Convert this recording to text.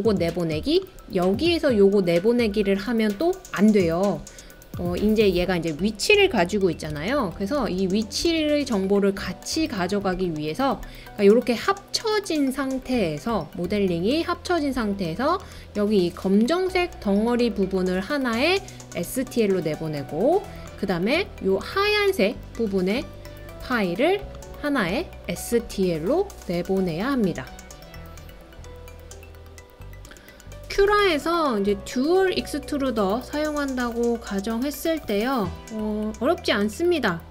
요거 내보내기, 여기에서 요거 내보내기를 하면 또 안 돼요. 이제 얘가 이제 위치를 가지고 있잖아요. 그래서 이 위치의 정보를 같이 가져가기 위해서 이렇게 합쳐진 상태에서, 모델링이 합쳐진 상태에서 여기 이 검정색 덩어리 부분을 하나에 STL로 내보내고, 그 다음에 요 하얀색 부분의 파일을 하나에 STL로 내보내야 합니다. 큐라에서 이제 듀얼 익스트루더 사용한다고 가정했을 때요, 어렵지 않습니다.